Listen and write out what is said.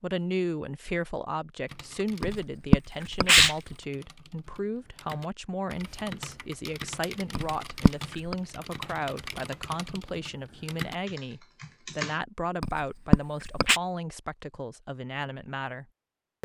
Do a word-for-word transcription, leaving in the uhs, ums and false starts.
What a new and fearful object soon riveted the attention of the multitude, and proved how much more intense is the excitement wrought in the feelings of a crowd by the contemplation of human agony than that brought about by the most appalling spectacles of inanimate matter.